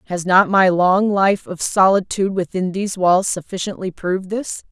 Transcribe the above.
Has not my long life of solitude within these walls sufficiently proved this?